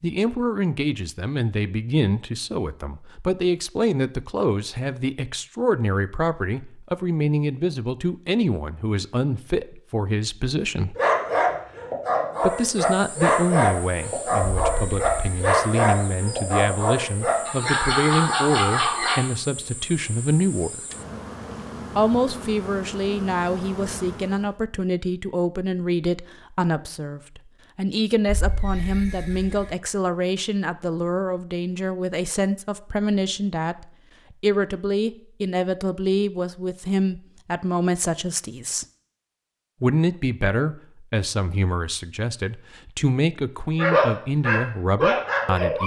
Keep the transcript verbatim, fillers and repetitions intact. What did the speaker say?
The emperor engages them and they begin to sew at them, but they explain that the clothes have the extraordinary property of remaining invisible to anyone who is unfit for his position. But this is not the only way in which public opinion is leading men to the abolition of the prevailing order and the substitution of a new order. Almost feverishly now he was seeking an opportunity to open and read it unobserved. An eagerness upon him that mingled exhilaration at the lure of danger with a sense of premonition that, irritably, inevitably was with him at moments such as these. Wouldn't it be better, as some humorists suggested, to make a Queen of India rubber on it